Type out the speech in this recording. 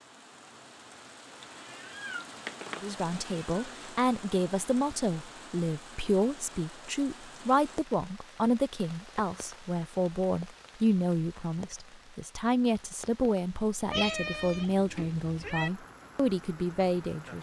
Round table and gave us the motto, live pure, speak truth, right the wrong, honor the king, else wherefore born. You know you promised. There's time yet to slip away and post that letter before the mail train goes by. Cody could be very dangerous.